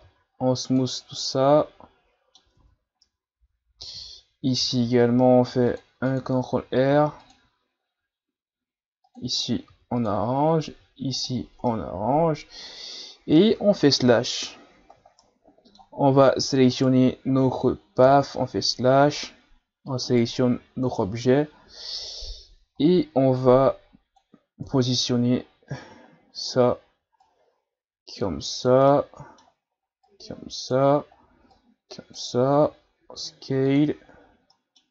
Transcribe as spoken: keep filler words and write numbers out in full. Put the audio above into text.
On smooth tout ça. Ici également on fait un contrôle R. Ici on arrange. Ici on arrange. Et on fait slash. On va sélectionner notre path. On fait slash. On sélectionne notre objet. Et on va positionner ça comme ça. Comme ça. Comme ça. Scale.